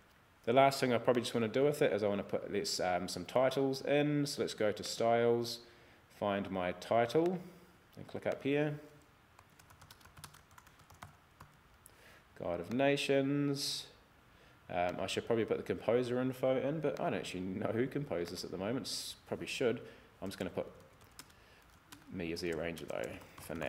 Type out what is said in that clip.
The last thing I probably just want to do with it is I want to put some titles in. So let's go to Styles, find my title, and click up here. God of Nations. I should probably put the composer info in, but I don't actually know who composed this at the moment. Probably should. I'm just going to put me as the arranger though, for now.